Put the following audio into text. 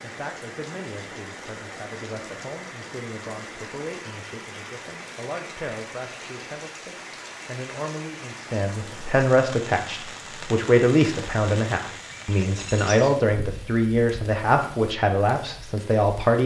In fact, a good many of these presents had to be left at home, including a bronze paperweight in the shape of a griffin, a large pair of brass shoe candlesticks, and an ormolu inkstand with a pen rest attached, which weighed at least 1.5 pounds. Means been idle during the 3.5 years which had elapsed since they all partied